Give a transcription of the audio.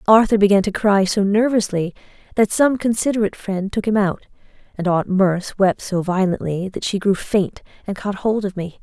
Arthur began to cry so nervously that some considerate friend took him out, and Aunt Mirth wept so violently that she grew faint and caught hold of me.